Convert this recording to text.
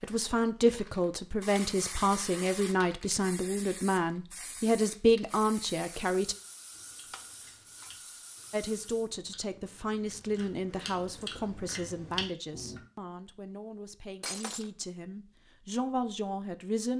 It was found difficult to prevent his passing every night beside the wounded man. He had his big armchair carried at his daughter to take the finest linen in the house for compresses and bandages. And when no one was paying any heed to him, Jean Valjean had risen